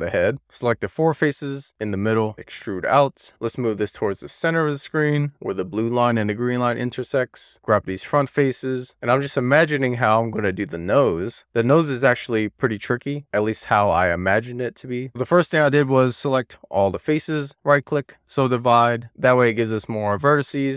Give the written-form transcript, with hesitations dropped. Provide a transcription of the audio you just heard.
the head. Select the 4 faces in the middle, extrude out. Let's move this towards the center of the screen where the blue line and the green line intersects. Grab these front faces, and I'm just imagining how I'm going to do the nose. The nose is actually pretty tricky, at least how I imagined it to be. The first thing I did was select all the faces, right click, subdivide. That way it gives us more vertices.